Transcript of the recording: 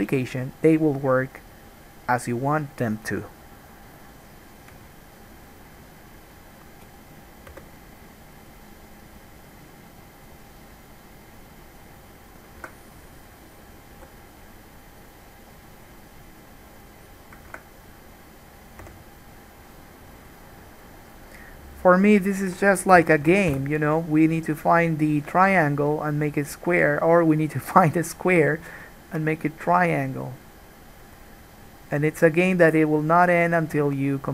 application, they will work as you want them to. For me, this is just like a game, you know. We need to find the triangle and make it square, or we need to find a square and make it triangle. And it's a game that it will not end until you complete